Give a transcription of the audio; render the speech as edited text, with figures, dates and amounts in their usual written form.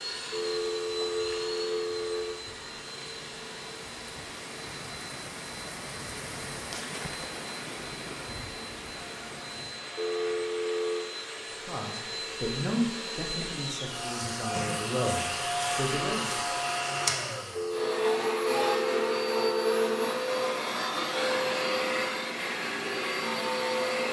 But no definitely set reasons are low. So the